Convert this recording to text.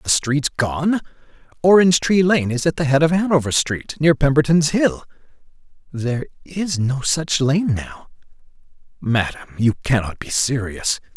The street's gone? Orange Tree Lane is at the head of Hanover Street, near Pemberton's Hill. There is no such lane now. Madam, you cannot be serious.